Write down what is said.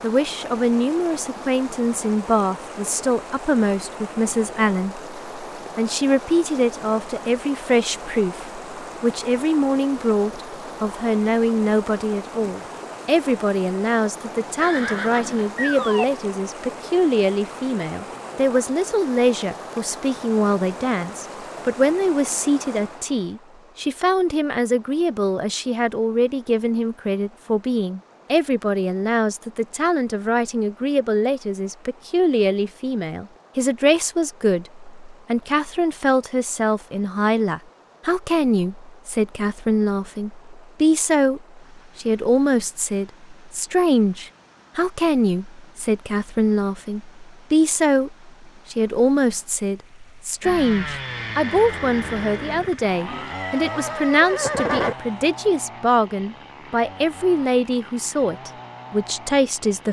The wish of a numerous acquaintance in Bath was still uppermost with Mrs. Allen, and she repeated it after every fresh proof, which every morning brought, of her knowing nobody at all. Everybody allows that the talent of writing agreeable letters is peculiarly female. There was little leisure for speaking while they danced, but when they were seated at tea, she found him as agreeable as she had already given him credit for being. Everybody allows that the talent of writing agreeable letters is peculiarly female. His address was good, and Catherine felt herself in high luck. "How can you," said Catherine, laughing, "be so," she had almost said, "strange." "How can you," said Catherine, laughing, "be so," she had almost said, "strange. I bought one for her the other day, and it was pronounced to be a prodigious bargain by every lady who saw it. Which taste is the